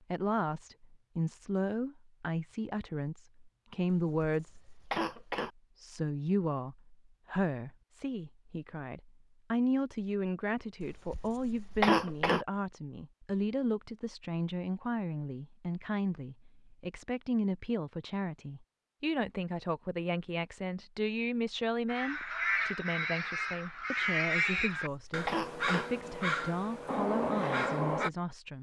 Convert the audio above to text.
At last, in slow, icy utterance, came the words, "So you are her." "See," he cried, "I kneel to you in gratitude for all you've been to me and are to me." Alida looked at the stranger inquiringly and kindly, expecting an appeal for charity. "You don't think I talk with a Yankee accent, do you, Miss Shirley, ma'am?" she demanded anxiously. The chair, as if exhausted, and fixed her dark, hollow eyes on Mrs. Ostrom.